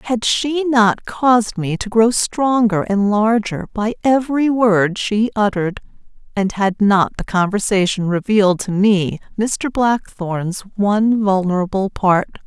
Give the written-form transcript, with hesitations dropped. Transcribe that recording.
Had she not caused me to grow stronger and larger by every word she uttered? And had not the conversation revealed to me Mr. Blackthorn's one vulnerable part?